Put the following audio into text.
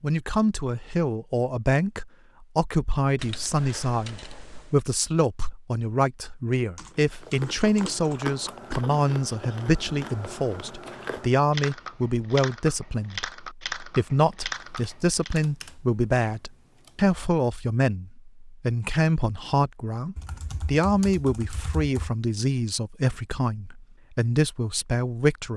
When you come to a hill or a bank, occupy the sunny side, with the slope on your right rear. If in training soldiers, commands are habitually enforced, the army will be well disciplined. If not, this discipline will be bad. Careful of your men. Encamp on hard ground. The army will be free from disease of every kind, and this will spell victory.